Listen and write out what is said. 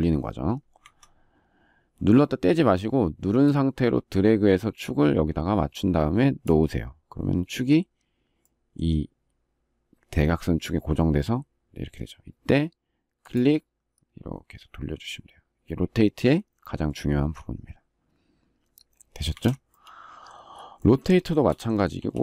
돌리는 과정. 눌렀다 떼지 마시고 누른 상태로 드래그해서 축을 여기다가 맞춘 다음에 놓으세요. 그러면 축이 이 대각선 축에 고정돼서 이렇게 되죠. 이때 클릭 이렇게 해서 돌려주시면 돼요. 이게 로테이트의 가장 중요한 부분입니다. 되셨죠? 로테이터도 마찬가지고